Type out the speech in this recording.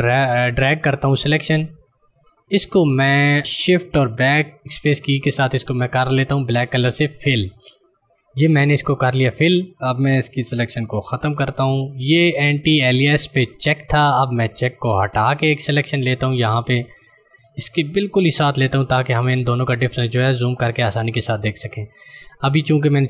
Drag करता हूँ selection, इसको मैं शिफ्ट और बैक स्पेस की के साथ इसको मैं कर लेता हूँ ब्लैक कलर से फिल। ये मैंने इसको कर लिया फिल। अब मैं इसकी सिलेक्शन को ख़त्म करता हूँ। ये एंटी एलियास पे चेक था, अब मैं चेक को हटा के एक सिलेक्शन लेता हूँ यहाँ पे, इसके बिल्कुल ही साथ लेता हूँ ताकि हम इन दोनों का डिफरेंस जो है जूम करके आसानी के साथ देख सकें। अभी चूँकि मैंने